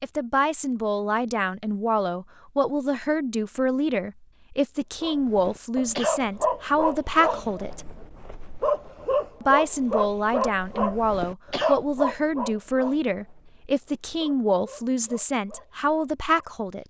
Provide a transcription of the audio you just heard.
If the bison bull lie down and wallow, what will the herd do for a leader? If the king wolf lose the scent, how will the pack hold it? Bison bull lie down and wallow, what will the herd do for a leader? If the king wolf lose the scent, how will the pack hold it?